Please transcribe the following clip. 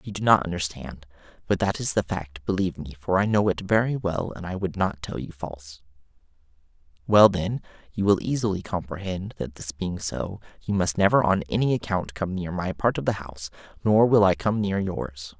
You do not understand, but that is the fact, believe me, for I know it very well, and I would not tell you false. Well then, you will easily comprehend that this being so, you must never on any account come near my part of the house, nor will I come near yours.